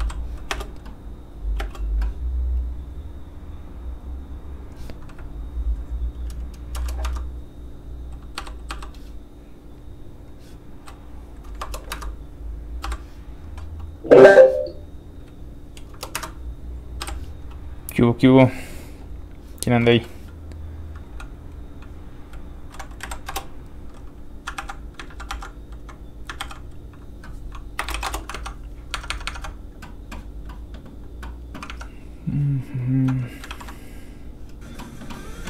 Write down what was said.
¿Qué hubo? ¿Quién anda ahí?